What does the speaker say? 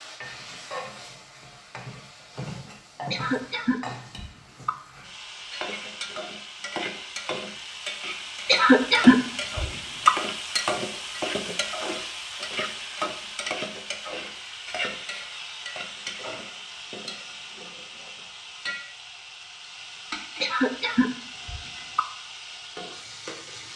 (no speech)